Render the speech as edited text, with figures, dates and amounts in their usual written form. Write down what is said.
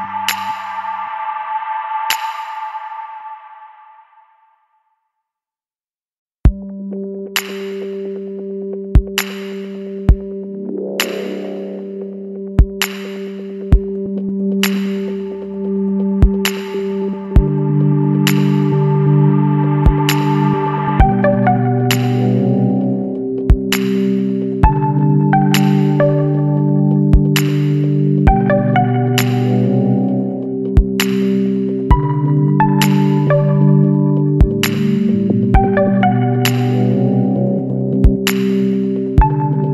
(no speech)